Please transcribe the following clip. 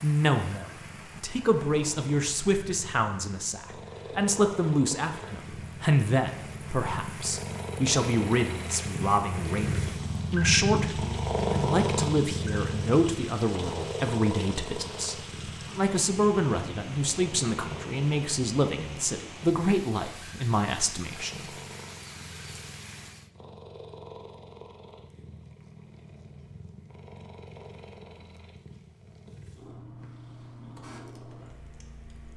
Nona, take a brace of your swiftest hounds in the sack, and slip them loose after him, and then, perhaps, we shall be rid of this robbing raven. In short, I'd like to live here and go to the other world every day to business. Like a suburban resident who sleeps in the country and makes his living in the city. The great life, in my estimation.